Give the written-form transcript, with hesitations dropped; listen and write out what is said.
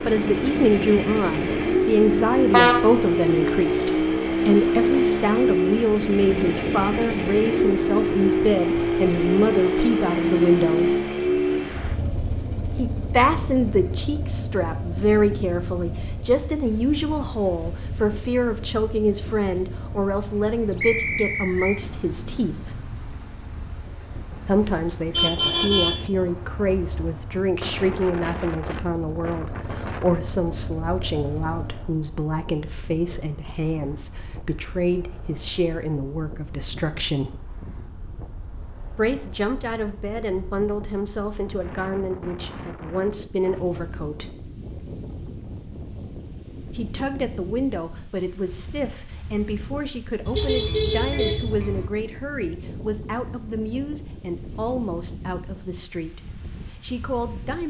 But as the evening drew on, the anxiety of both of them increased, and every sound of wheels made his father raise himself in his bed and his mother peep out of the window. He fastened the cheek strap very carefully, just in the usual hole, for fear of choking his friend or else letting the bit get amongst his teeth. Sometimes they pass a female fury crazed with drink shrieking anathemas upon the world, or some slouching lout whose blackened face and hands betrayed his share in the work of destruction. Braith jumped out of bed and bundled himself into a garment which had once been an overcoat. He tugged at the window, but it was stiff, and before she could open it, Diamond, who was in a great hurry, was out of the mews and almost out of the street. She called, "Diamond!